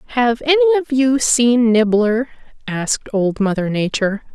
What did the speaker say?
"Have any of you seen Nibbler?" asked Old Mother Nature.